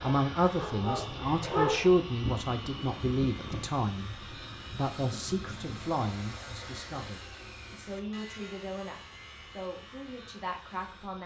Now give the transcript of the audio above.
Among other things, the article assured me what I did not believe at the time, that the secret of flying was discovered. So you were treated ill enough. So who hit you that crack upon the